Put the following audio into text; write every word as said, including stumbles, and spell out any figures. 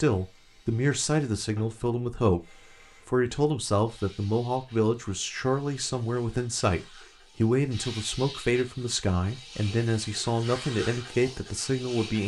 Still, the mere sight of the signal filled him with hope, for he told himself that the Mohawk village was surely somewhere within sight. He waited until the smoke faded from the sky, and then as he saw nothing to indicate that the signal would be